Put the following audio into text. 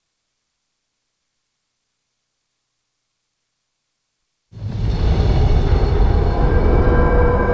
(no speech)